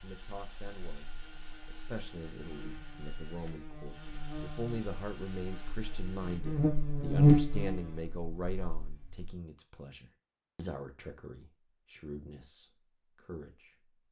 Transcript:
and the talk then was, especially in Italy and at the Roman court. If only the heart remains Christian-minded, the understanding may go right on, taking its pleasure. Is our trickery, shrewdness, courage,